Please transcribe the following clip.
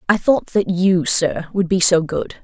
I thought that you, sir, would be so good.